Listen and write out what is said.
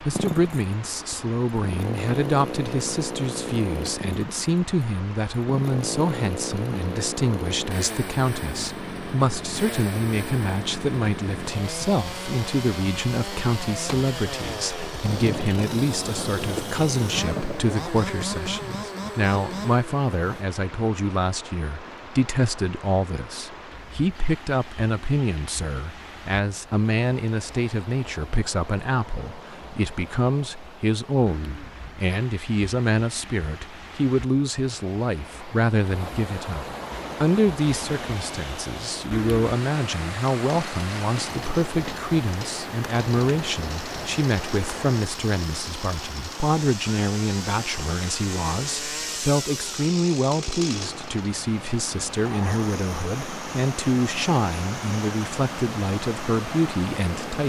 Mr. Bridmain's slow brain had adopted his sister's views, and it seemed to him that a woman so handsome and distinguished as the Countess must certainly make a match that might lift himself into the region of county celebrities, and give him at least a sort of cousinship to the Quarter Sessions. Now, my father, as I told you last year, detested all this. He picked up an opinion, sir, as a man in a state of nature picks up an apple. It becomes his own, and if he is a man of spirit, he would lose his life rather than give it up. Under these circumstances, you will imagine how welcome was the perfect credence and admiration she met with from Mr. and Mrs. Barton. Quadragenarian bachelor as he was, felt extremely well pleased to receive his sister in her widowhood, and to shine in the reflected light of her beauty and title.